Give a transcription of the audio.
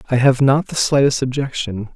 I have not the slightest objection.